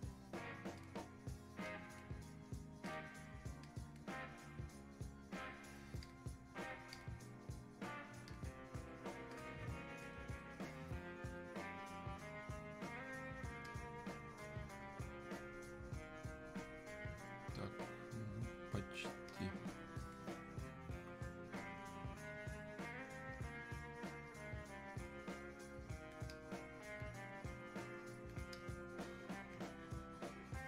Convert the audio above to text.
(no speech)